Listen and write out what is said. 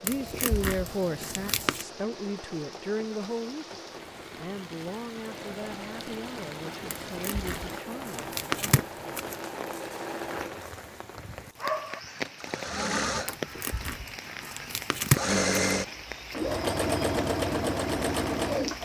These two, therefore, sat stoutly to it during the whole evening, and long after that happy hour which had surrendered to Charming.